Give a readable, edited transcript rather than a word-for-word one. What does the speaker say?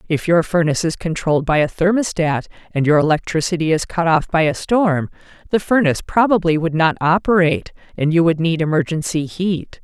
If your furnace is controlled by a thermostat and your electricity is cut off by a storm, the furnace probably would not operate and you would need emergency heat.